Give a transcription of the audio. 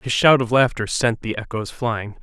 His shout of laughter sent the echoes flying.